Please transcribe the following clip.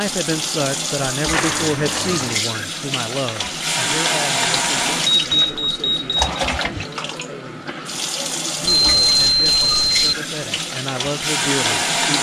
Life had been such that I never before had seen anyone whom I loved. And I loved her dearly,